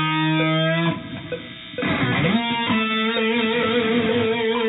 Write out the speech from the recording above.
(no speech)